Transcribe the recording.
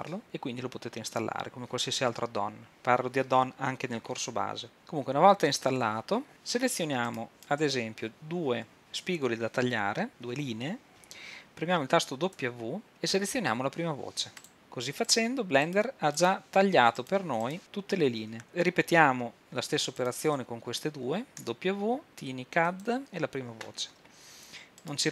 e quindi lo potete installare come qualsiasi altro add-on. Parlo di add-on anche nel corso base. Comunque, una volta installato, selezioniamo ad esempio 2 spigoli da tagliare, 2 linee, premiamo il tasto W e selezioniamo la prima voce. Così facendo Blender ha già tagliato per noi tutte le linee. Ripetiamo la stessa operazione con queste 2, W, Tiny CAD e la prima voce. Non ci